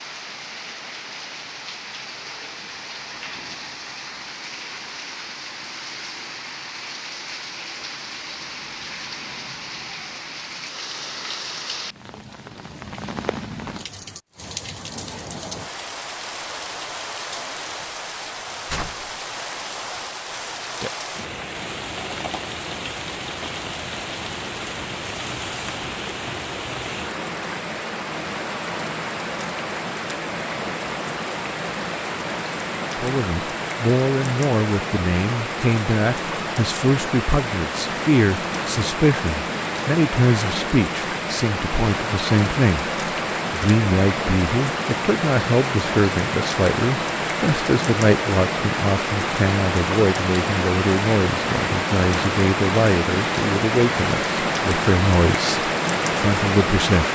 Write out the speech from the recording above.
However, more and more with the name came back his first repugnance, fear, suspicion. Many turns of speech seemed to point to the same thing. Dreamlike beauty, it could not help disturbing us slightly, just as the night watchman often cannot avoid making a little noise while he drives away the rioters who would awaken us with their noise. Front of the procession.